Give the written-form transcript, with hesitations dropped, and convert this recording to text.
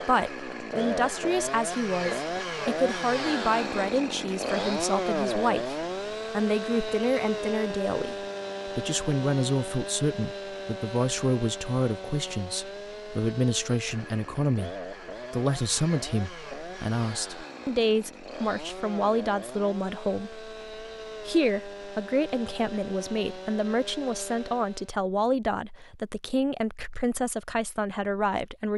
But, industrious as he was, he could hardly buy bread and cheese for himself and his wife, and they grew thinner and thinner daily. But just when Ranazaur felt certain that the Viceroy was tired of questions of administration and economy, the latter summoned him and asked, Days marched from Wali Dad's little mud home. Here, a great encampment was made, and the merchant was sent on to tell Wali Dad that the king and princess of Kaistan had arrived and were